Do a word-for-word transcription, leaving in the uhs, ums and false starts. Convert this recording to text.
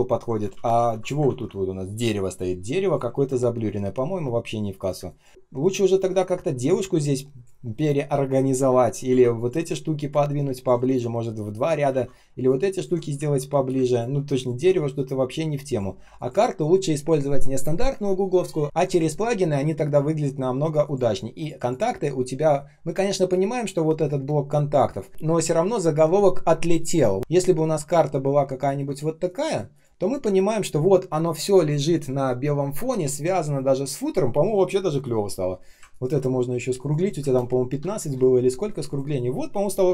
подходит. А чего вот тут вот у нас дерево стоит? Дерево какое-то заблюренное, по-моему, вообще не в кассу. Лучше уже тогда как-то девушку здесь переорганизовать. Или вот эти штуки подвинуть поближе, может в два ряда. Или вот эти штуки сделать поближе. Ну точно, дерево что-то вообще не в тему. А карту лучше использовать не стандартную гугловскую, а через плагины. Они тогда выглядят намного удачнее. И контакты у тебя... Мы, конечно, понимаем, что вот этот блок контактов, но все равно заголовок отлетел. Если бы у нас карта была какая-нибудь вот такая, то мы понимаем, что вот оно все лежит на белом фоне, связано даже с футером. По-моему, вообще даже клево стало. Вот это можно еще скруглить. У тебя там, по-моему, пятнадцать было или сколько скруглений. Вот, по-моему, стало